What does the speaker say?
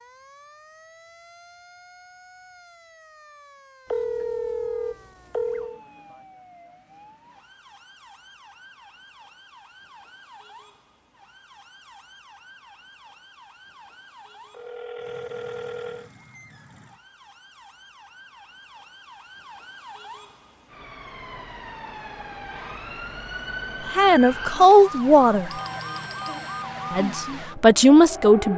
Pan of cold water. But you must go to